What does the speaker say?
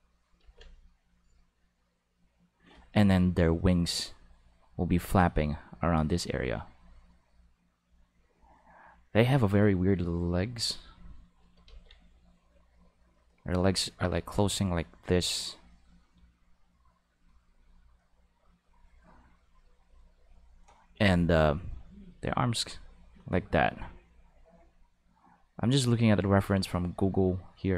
And then their wings will be flapping around this area. They have a very weird little legs. Their legs are like closing like this. And their arms like that. I'm just looking at the reference from Google here.